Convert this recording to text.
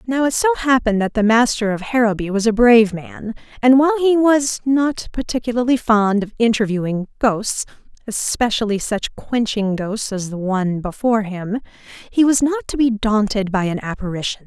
Now it so happened that the master of Harrowby was a brave man, and while he was not particularly fond of interviewing ghosts, especially such quenching ghosts as the one before him, he was not to be daunted by an apparition.